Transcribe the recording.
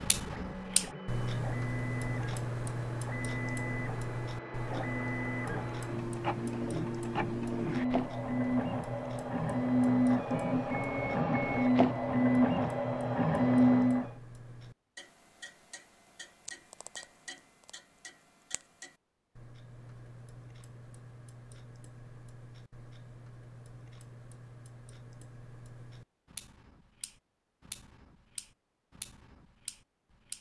(no speech)